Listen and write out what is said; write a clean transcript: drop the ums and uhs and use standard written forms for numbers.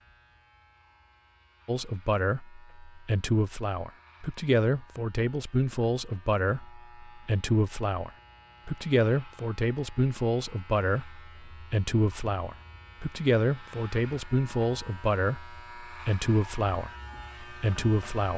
of butter and 2 of flour. Cook together 4 tablespoonfuls of butter and 2 of flour. Cook together 4 tablespoonfuls of butter and 2 of flour. Cook together 4 tablespoonfuls of butter and 2 of flour and 2 of flour.